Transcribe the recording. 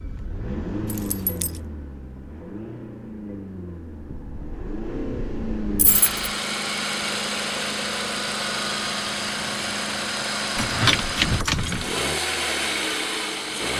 (no speech)